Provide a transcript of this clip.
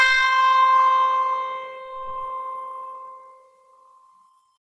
(no speech)